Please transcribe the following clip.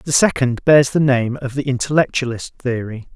The second bears the name of the intellectualist theory.